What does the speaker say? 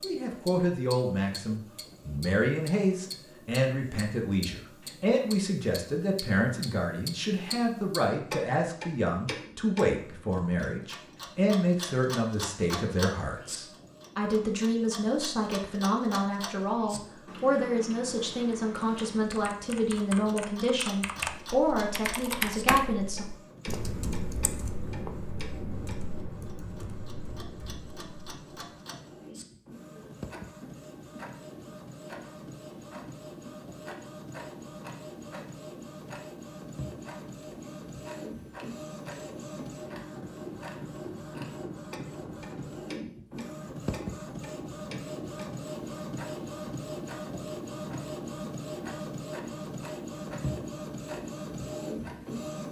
We have quoted the old maxim, marry in haste and repent at leisure. And we suggested that parents and guardians should have the right to ask the young to wait before marriage and make certain of the state of their hearts. Either the dream is no psychic phenomenon after all, or there is no such thing as unconscious mental activity in the normal condition, or our technique has a gap in itself.